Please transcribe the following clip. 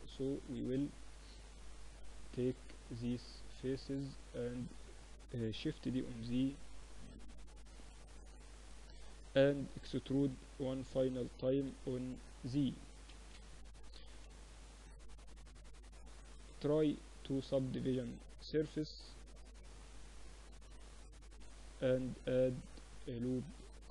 So we will take these faces and shift D on Z and extrude one final time on Z. Try to subdivision surface and add a loop